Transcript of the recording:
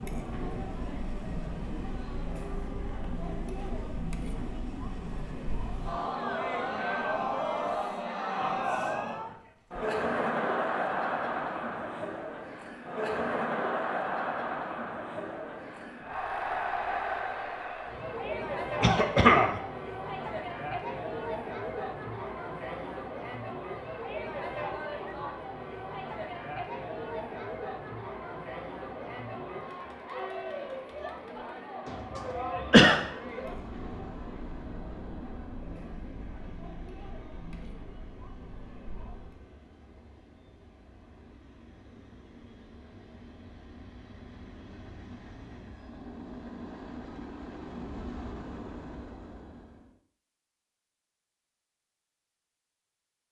(no speech)